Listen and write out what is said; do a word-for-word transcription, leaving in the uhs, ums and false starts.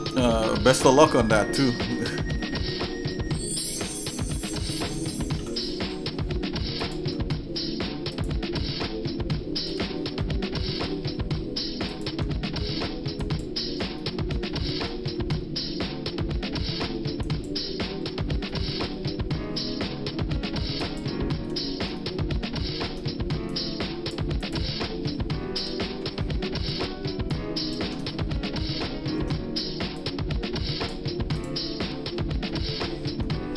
Uh, best of luck on that too.